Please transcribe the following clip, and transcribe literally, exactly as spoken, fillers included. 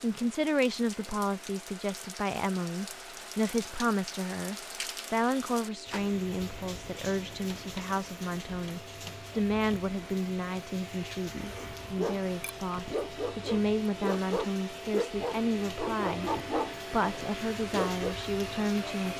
In consideration of the policy suggested by Emily, and of his promise to her, Valancourt restrained the impulse that urged him to the house of Montoni, to demand what had been denied to his entreaties, and very thought that she made Madame Montoni scarcely any reply, but, at her desire, she returned to